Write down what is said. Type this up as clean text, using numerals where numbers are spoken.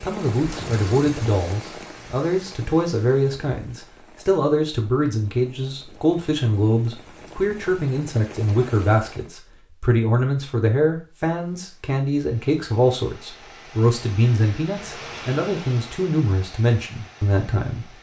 Some of the booths are devoted to dolls, others to toys of various kinds, still others to birds in cages, goldfish in globes, queer chirping insects in wicker baskets, pretty ornaments for the hair, fans, candies, and cakes of all sorts, roasted beans and peanuts, and other things too numerous to mention in that time.